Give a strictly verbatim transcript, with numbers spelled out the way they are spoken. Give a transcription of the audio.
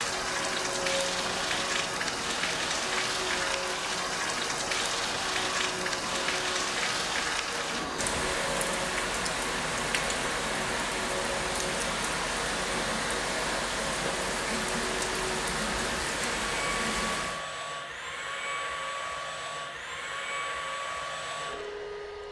(no speech)